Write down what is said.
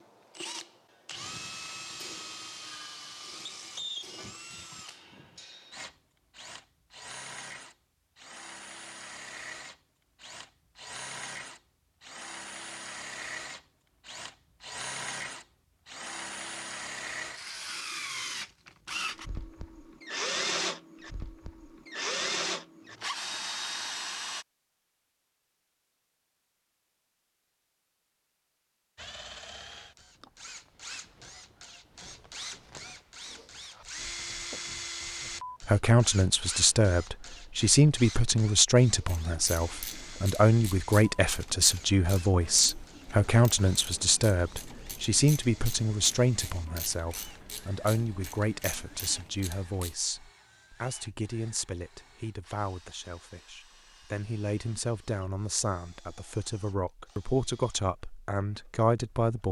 Her countenance was disturbed. She seemed to be putting a restraint upon herself, and only with great effort to subdue her voice. Her countenance was disturbed. She seemed to be putting a restraint upon herself, and only with great effort to subdue her voice. As to Gideon Spilett, he devoured the shellfish. Then he laid himself down on the sand at the foot of a rock. The reporter got up, and, guided by the boy,